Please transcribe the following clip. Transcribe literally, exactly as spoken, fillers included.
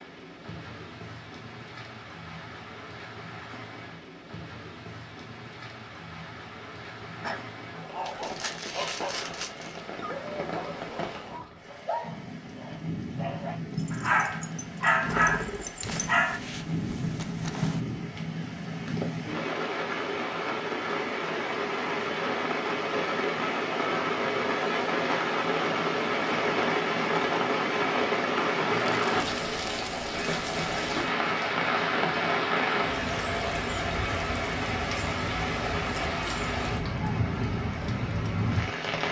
(no speech)